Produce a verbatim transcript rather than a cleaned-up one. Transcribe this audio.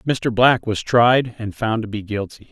Mister Black was tried and found to be guilty.